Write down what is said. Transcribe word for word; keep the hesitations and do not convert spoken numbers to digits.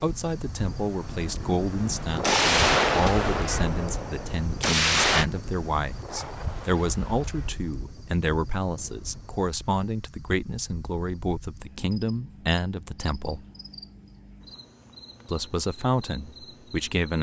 Outside the temple were placed golden statues of all the descendants of the ten kings and of their wives. There was an altar, too, and there were palaces, corresponding to the greatness and glory both of the kingdom and of the temple. Was a fountain, which gave an